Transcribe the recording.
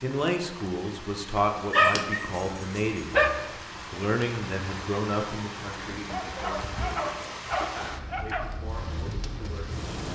In lay schools was taught what might be called the native, learning that had grown up in the country. They performed